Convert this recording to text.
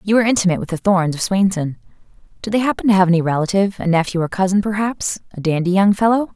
You were intimate with the Thorns of Swainson. Did they happen to have any relative, a nephew or cousin perhaps, a dandy young fellow?